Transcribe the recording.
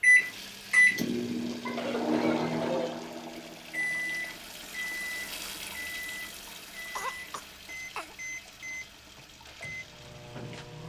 (no speech)